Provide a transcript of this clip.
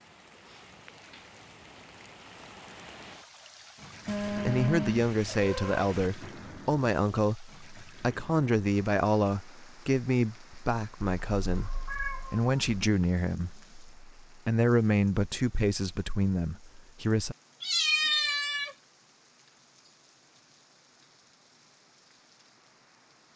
And he heard the younger say to the elder, "O my uncle, I conjure thee by Allah, give me back my cousin." And when she drew near him, and there remained but 2 paces between them, he recited,